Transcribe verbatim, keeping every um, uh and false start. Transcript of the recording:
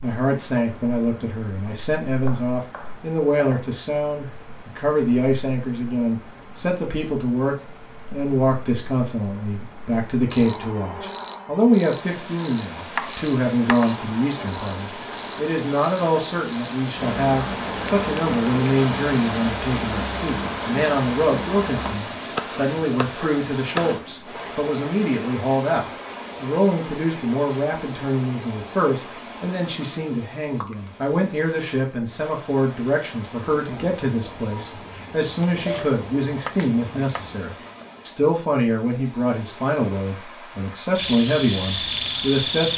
My heart sank when I looked at her, and I sent Evans off in the whaler to sound and cover the ice anchors again, set the people to work, and walked disconsolately back to the cave to watch. Although we have fifteen now, two having gone to the eastern party, it is not at all certain that we shall have such a number when the main journey is undertaken next season. The man on the rope, Wilkinson, suddenly went through to the shoulders, but was immediately hauled out. The rolling produced a more rapid turning movement at first, and then she seemed to hang again. I went near the ship and semaphored directions for her to get to this place as soon as she could, using steam if necessary. Still funnier when he brought his final load, an exceptionally heavy one, with a set